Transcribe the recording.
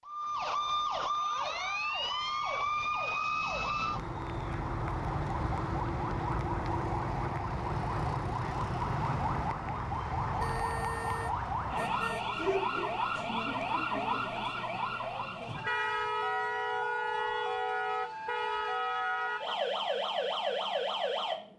(no speech)